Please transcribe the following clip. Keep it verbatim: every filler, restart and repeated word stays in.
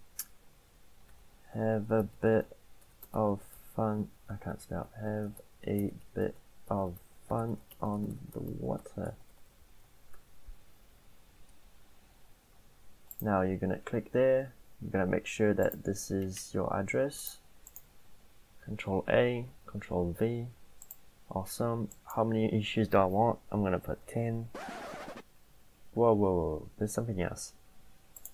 Have a bit of fun. I can't spell. Have a bit of fun on the water. Now you're gonna click there. You're gonna make sure that this is your address. Control A, Control V. Awesome. How many issues do I want? I'm gonna put ten. Whoa, whoa, whoa. There's something else.